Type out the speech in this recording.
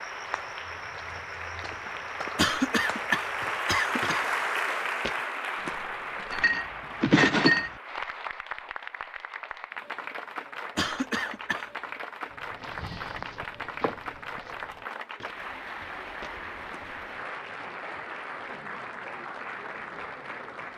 (no speech)